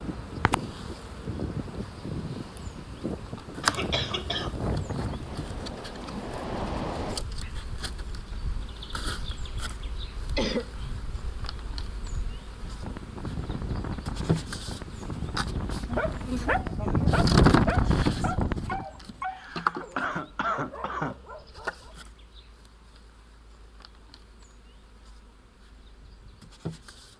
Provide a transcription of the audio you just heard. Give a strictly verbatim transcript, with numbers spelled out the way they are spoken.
(no speech)